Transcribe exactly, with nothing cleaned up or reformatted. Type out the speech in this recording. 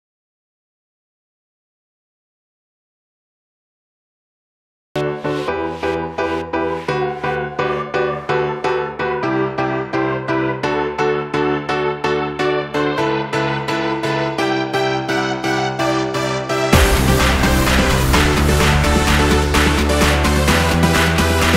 (no speech)